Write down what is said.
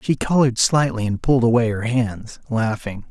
She colored slightly and pulled away her hands, laughing.